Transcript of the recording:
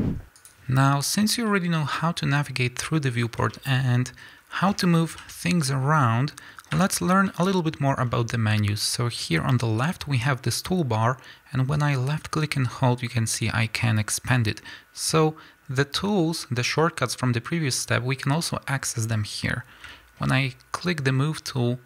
Now, since you already know how to navigate through the viewport and how to move things around, let's learn a little bit more about the menus. So here on the left we have this toolbar, and when I left click and hold, you can see I can expand it. So the tools, the shortcuts from the previous step, we can also access them here. When I click the move tool,